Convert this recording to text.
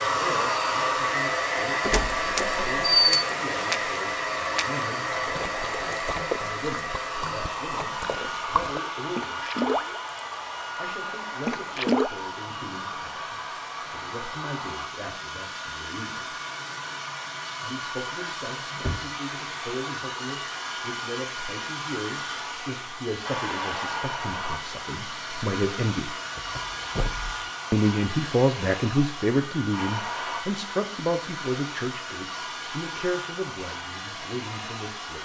I shall think less of Walpole in 2 weeks' time, and what can I do after that very evening? He spoke of himself constantly with a cold impulsiveness which one of Tyson hearing, if he had suffered as I suspect him to have suffered, might have envied. And he falls back into his favourite delusion, and struts about before the church gates in the carriage of the bridegroom waiting for Miss Slade.